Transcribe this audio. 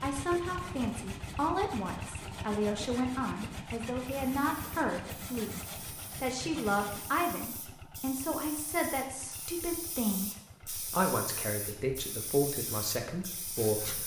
I somehow fancied, all at once, Alyosha went on, as though he had not heard least, that she loved Ivan, and so I said that stupid thing. I once carried the ditch at the fort as my second, or